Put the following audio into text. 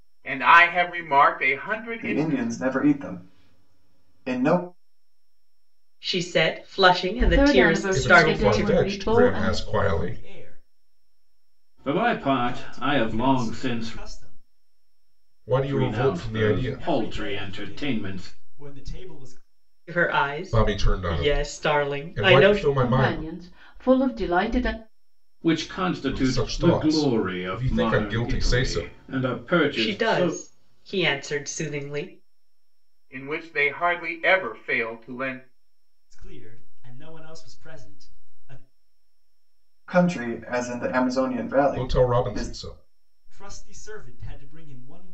And I have remarked 100 Indians never eat them. And no, she said, flushing, and the tears started to converge. Graham asked quietly. For my part, I have long since. Why do you revolt from the idea? Paltry entertainments. When the table was. Her eyes. Bobby turned on him. Yes, darling. And I know. Fill my mind. Full of delighted. Which constitutes the glory of modern. If you think I'm guilty, say so. And a purchase. She does. He answered soothingly. In which they hardly ever fail to lend. It's cleared, and no one else was present. Country, as in the Amazonian Valley. Don't tell Robinson so. Trusty servant had to bring him one